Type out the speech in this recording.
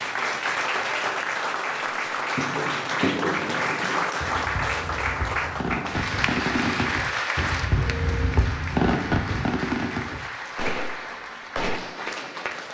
(no speech)